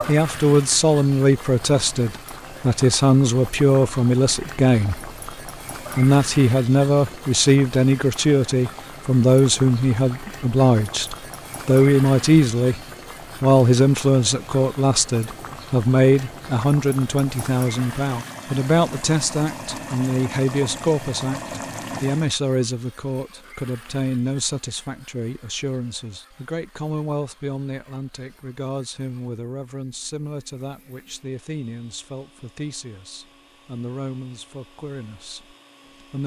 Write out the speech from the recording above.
He afterwards solemnly protested that his hands were pure from illicit gain, and that he had never received any gratuity from those whom he had obliged, though he might easily, while his influence at court lasted, have made £120,000. But about the Test Act and the Habeas Corpus Act, the emissaries of the court could obtain no satisfactory assurances. The great Commonwealth beyond the Atlantic regards him with a reverence similar to that which the Athenians felt for Theseus and the Romans for Quirinus.